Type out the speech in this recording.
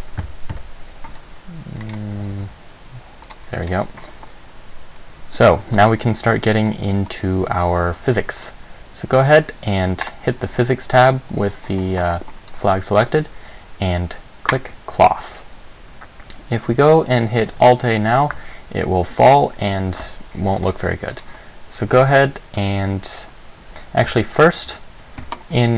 There we go. So now we can start getting into our physics. So go ahead and hit the physics tab with the flag selected and click cloth. If we go and hit Alt-A now, it will fall and won't look very good. So go ahead and actually first in